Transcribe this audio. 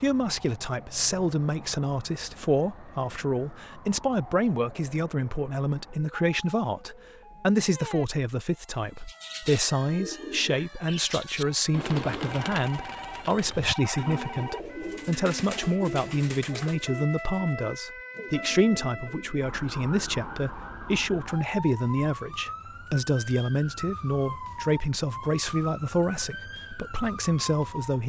Neuromuscular type seldom makes an artist, for, after all, inspired brainwork is the other important element in the creation of art, and this is the forte of the fifth type. Their size, shape and structure as seen from the back of the hand are especially significant and tell us much more about the individual's nature than the palm does. The extreme type, of which we are treating in this chapter, is shorter and heavier than the average, as does the Alimentive, nor drape himself gracefully like the Thoracic, but planks himself as though he